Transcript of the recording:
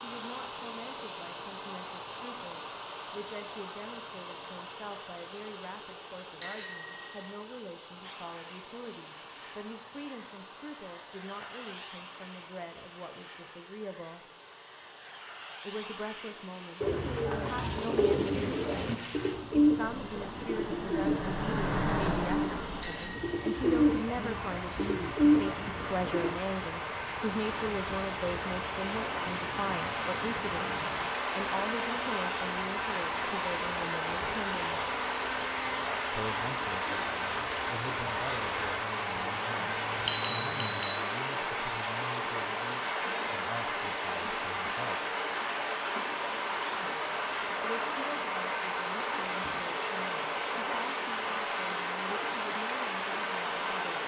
He was not tormented by sentimental scruples, which, as he had demonstrated to himself by a very rapid course of argument, had no relation to solid utility. But his freedom from scruples did not really come from the dread of what was disagreeable. It was a breathless moment. Perhaps no man would understand it. It sums in a spirit of devoutness either to pay the effort to sin, and Tito could never find it easy to taste displeasure in anger. His nature was one of those most remote from defiance or impudence, and all his inclination leaned towards preserving the moral tenderness. "There was one thing," said Balbo, "it had been better if you had only remained at home. On the other hand, you used to put his own nature above you, and ought, besides, to himself." But as Tito's life was once turned towards Italy, he saw a future before him in which he would no longer be dreaded by those